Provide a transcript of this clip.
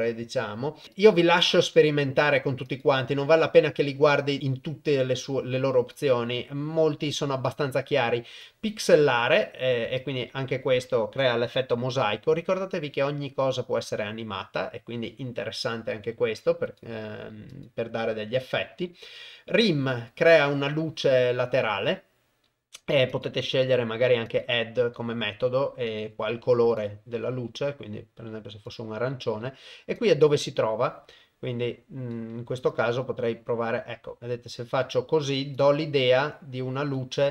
diciamo. Io vi lascio sperimentare con tutti quanti, non vale la pena che li guardi in tutte le loro opzioni, molti sono abbastanza chiari. Pixellare, e quindi anche questo crea l'effetto mosaico. Ricordatevi che ogni cosa può essere animata e quindi interessante anche questo per dare degli effetti. Rim crea una luce laterale e potete scegliere magari anche add come metodo e qua il colore della luce, quindi per esempio se fosse un arancione, e qui è dove si trova. Quindi in questo caso potrei provare, ecco, vedete, se faccio così do l'idea di una luce